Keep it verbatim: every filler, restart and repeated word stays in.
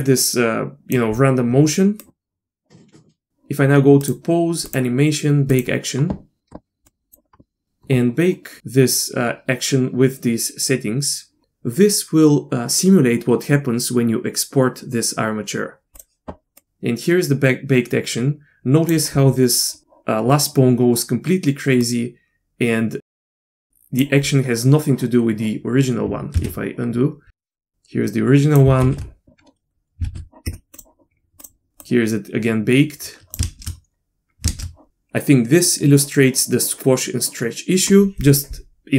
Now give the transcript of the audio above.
this uh, you know, random motion. If I now go to pose, animation, bake action, and bake this uh, action with these settings, this will uh, simulate what happens when you export this armature. And here's the baked action. Notice how this uh, last pawn goes completely crazy and the action has nothing to do with the original one. If I undo, here's the original one. Here's it again baked. I think this illustrates the squash and stretch issue. Just